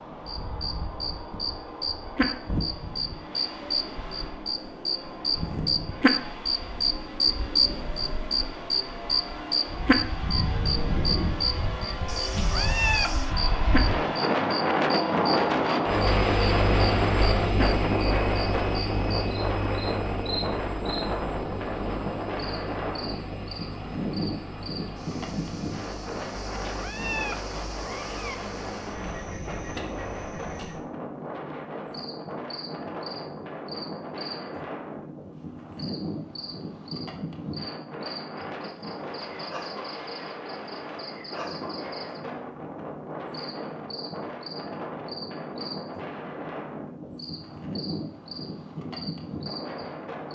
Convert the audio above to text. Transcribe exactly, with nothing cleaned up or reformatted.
(no speech)